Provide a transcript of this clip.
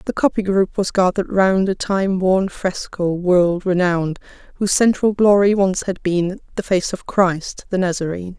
The copy group was gathered round a time-worn fresco world-renowned, whose central glory once had been the face of Christ, the Nazarene.